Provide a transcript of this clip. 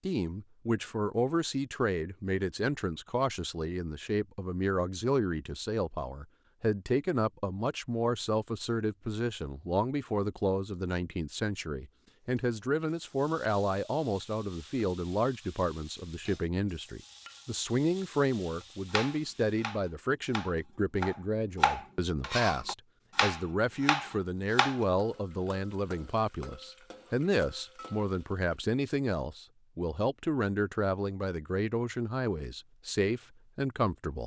Steam, which for overseas trade made its entrance cautiously in the shape of a mere auxiliary to sail power, had taken up a much more self-assertive position long before the close of the 19th century, and has driven its former ally almost out of the field in large departments of the shipping industry. The swinging framework would then be steadied by the friction brake gripping it gradually, as in the past, as the refuge for the ne'er-do-well of the land-living populace. And this, more than perhaps anything else, will help to render traveling by the great ocean highways safe and comfortable.